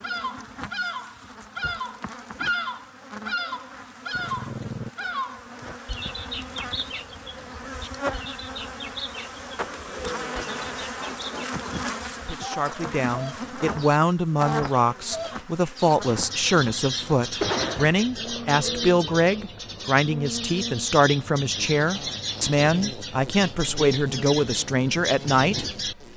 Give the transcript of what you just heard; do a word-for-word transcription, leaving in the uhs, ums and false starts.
Sharply down, it wound among the rocks with a faultless sureness of foot. "Grinning?" asked Bill Gregg, grinding his teeth and starting from his chair. "Man, I can't persuade her to go with a stranger at night."